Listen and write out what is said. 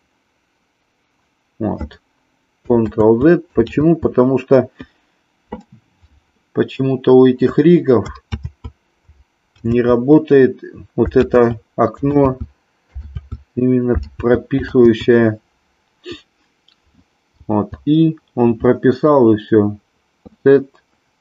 Вот. Ctrl-Z. Почему? Потому что почему-то у этих ригов не работает вот это окно, именно прописывающее. Вот. И он прописал, и все. Set